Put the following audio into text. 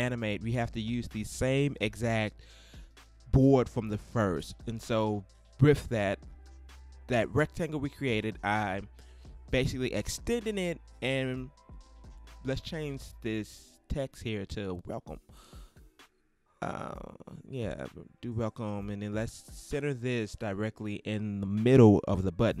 animate, we have to use the same exact board from the first. And so with that rectangle we created, I'm basically extending it, and let's change this text here to welcome. Yeah, do welcome, and then let's center this directly in the middle of the button.